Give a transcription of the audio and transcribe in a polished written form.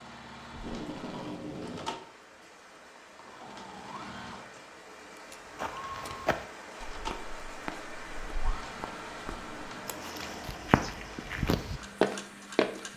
(no speech)